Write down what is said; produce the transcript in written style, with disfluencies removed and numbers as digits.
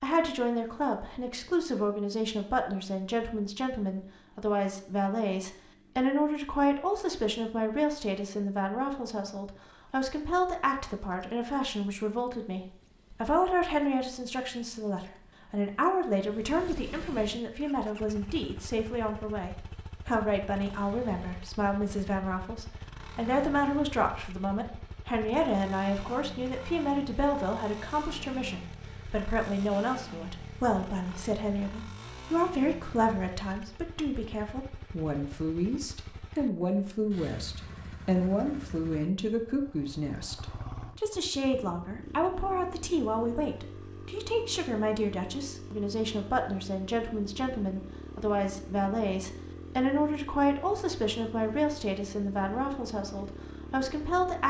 I had to join their club, an exclusive organization of butlers and gentlemen's gentlemen, otherwise valets, and in order to quiet all suspicion of my real status in the Van Raffles household, I was compelled to act the part in a fashion which revolted me. I followed out Henrietta's instructions to the letter, and an hour later returned with the information that Fiametta was indeed safely on her way. "All right, Bunny, I'll remember," smiled Mrs. Van Raffles, and there the matter was dropped for the moment. Henrietta and I, of course, knew that Fiametta de Belleville had accomplished her mission, but apparently no one else knew it. "Well, Bunny," said Henrietta, "you are very clever at times, but do be careful." One flew east, and one flew west, and one flew into the cuckoo's nest. "Just a shade longer. I will pour out the tea while we wait. Do you take sugar, my dear Duchess?" Organization of butlers and gentlemen's gentlemen, otherwise valets, and in order to quiet all suspicion of my real status in the Van Raffles household, I was compelled to act